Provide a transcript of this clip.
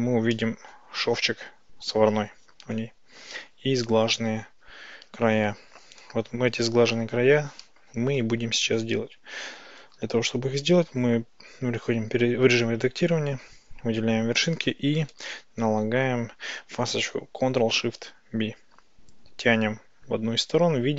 мы увидим шовчик сварной у ней и сглаженные края. Вот мы эти сглаженные края мы и будем сейчас делать. Для того, чтобы их сделать, мы переходим в режим редактирования, выделяем вершинки и налагаем фасочку Ctrl-Shift-B. Тянем в одну из сторон, видим